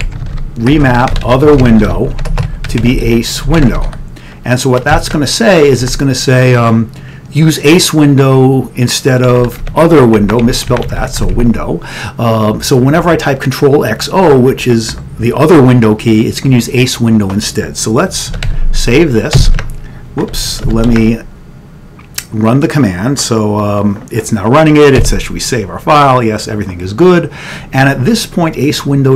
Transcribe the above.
remap other window to be ace window. And so what that's going to say is it's going to say use ace window instead of other window, misspelled that, so window. So whenever I type Control-XO, which is the other window key, it's going to use ace window instead. So let's save this. Whoops, let me run the command. So it's now running it. It says, should we save our file? Yes, everything is good. And at this point, ace window